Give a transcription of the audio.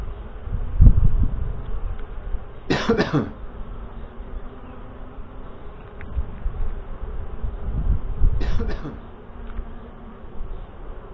(no speech)